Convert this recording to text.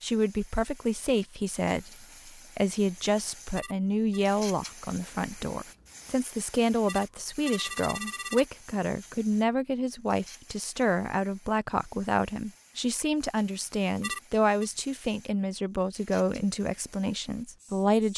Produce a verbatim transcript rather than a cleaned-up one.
She would be perfectly safe, he said, as he had just put a new Yale lock on the front door. Since the scandal about the Swedish girl, Wick Cutter could never get his wife to stir out of Blackhawk without him. She seemed to understand, though I was too faint and miserable to go into explanations. The lighted